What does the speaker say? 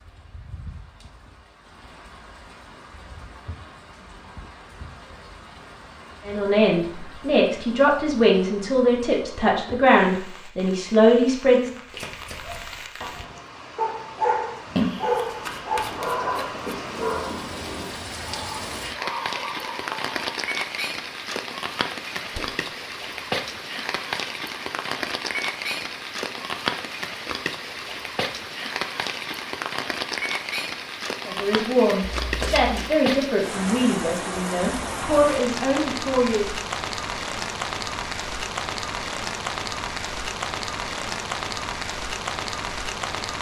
And on end. Next, he dropped his wings until their tips touched the ground. Then he slowly spread. Is warm. That is very different from really resting, you know. Cora is only 4 years.